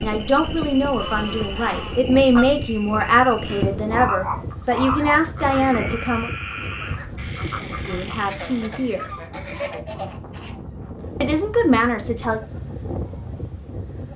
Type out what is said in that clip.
I don't really know if I'm doing right. It may make you more addlepated than ever, but you can ask Diana to come and have tea here. It isn't good manners to tell